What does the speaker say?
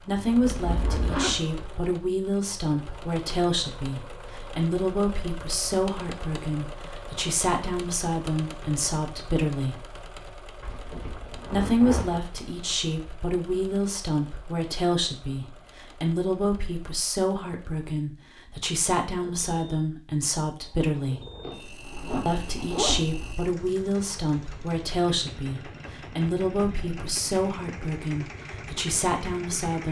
Nothing was left to each sheep but a wee little stump where a tail should be, and little Bo Peep was so heartbroken that she sat down beside them and sobbed bitterly. Nothing was left to each sheep but a wee little stump where a tail should be, and little Bo Peep was so heartbroken that she sat down beside them and sobbed bitterly. Left to each sheep but a wee little stump where a tail should be, and little Bo Peep was so heartbroken that she sat down beside them